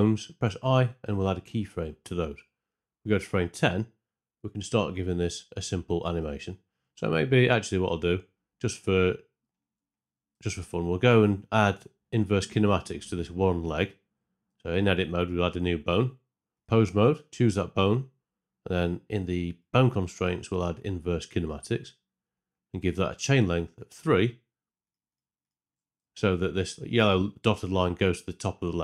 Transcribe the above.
press I and we'll add a keyframe to those. We go to frame 10, we can start giving this a simple animation. So maybe actually what I'll do, just for fun, we'll go and add inverse kinematics to this one leg. So in edit mode, we'll add a new bone. Pose mode, choose that bone. And then in the bone constraints, we'll add inverse kinematics and give that a chain length of 3 so that this yellow dotted line goes to the top of the leg.